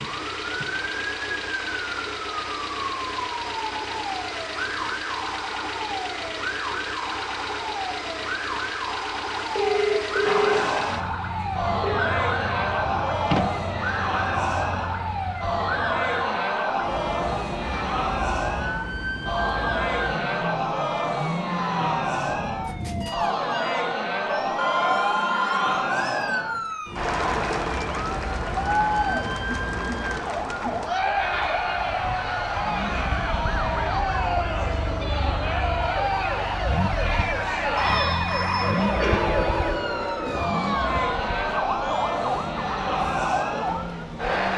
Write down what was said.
(no speech)